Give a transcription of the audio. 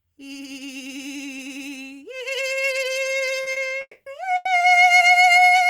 (no speech)